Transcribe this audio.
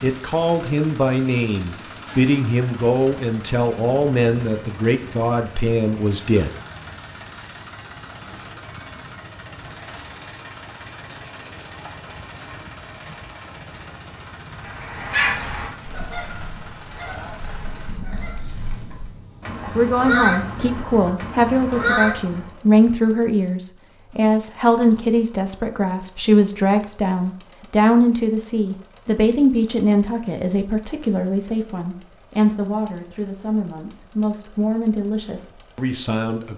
It called him by name, bidding him go and tell all men that the great god Pan was dead. We're going home. Keep cool. Have your wits about you, rang through her ears, as, held in Kitty's desperate grasp, she was dragged down into the sea. The bathing beach at Nantucket is a particularly safe one, and the water, through the summer months, most warm and delicious. Every sound a